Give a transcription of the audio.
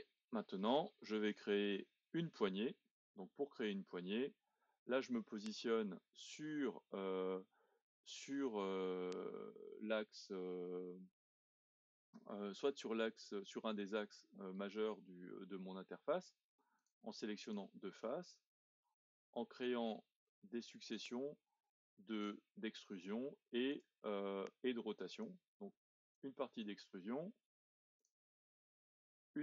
Maintenant, je vais créer une poignée. Donc pour créer une poignée, là je me positionne sur l'axe, soit sur un des axes majeurs de mon interface, en sélectionnant deux faces, en créant des successions d'extrusion et de rotation. Donc une partie d'extrusion,